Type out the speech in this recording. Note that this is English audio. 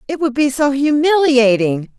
It would be so humiliating.